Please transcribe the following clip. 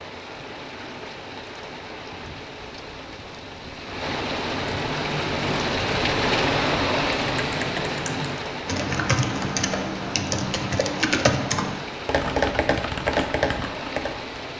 (no speech)